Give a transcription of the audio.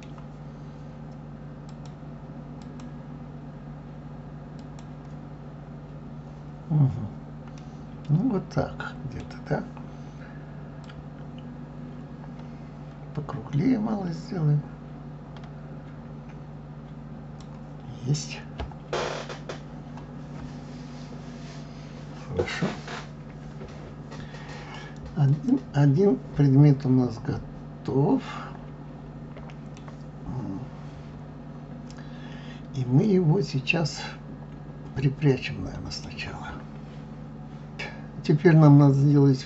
Угу. Ну вот так где-то, да? Покруглее мало сделаем. Есть. Хорошо. Один предмет у нас готов. И мы его сейчас припрячем, наверное, сначала. Теперь нам надо сделать